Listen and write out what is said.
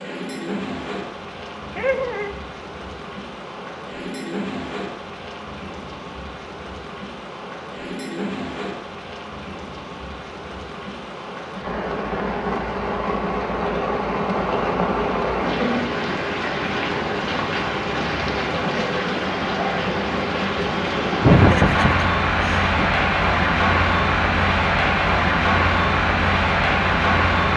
(no speech)